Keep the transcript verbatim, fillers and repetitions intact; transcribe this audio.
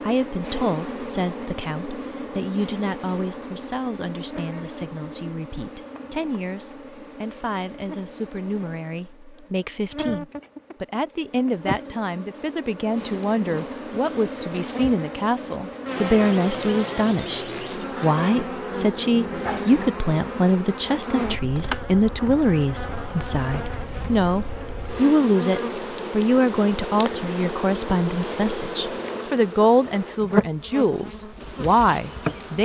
"I have been told," said the count, "that you do not always yourselves understand the signals you repeat. Ten years, and five as a supernumerary, make fifteen." But at the end of that time the fiddler began to wonder what was to be seen in the castle. The Baroness was astonished. "Why," said she, "you could plant one of the chestnut trees in the Tuileries," and sighed. "No, you will lose it, for you are going to alter your correspondent's message." For the gold and silver and jewels, why, they